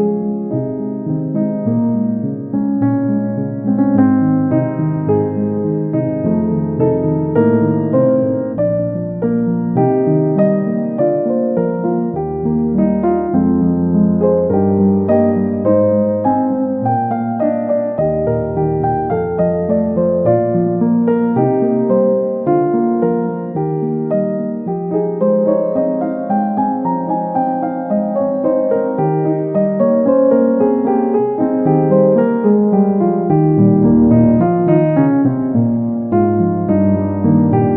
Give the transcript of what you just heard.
(no speech)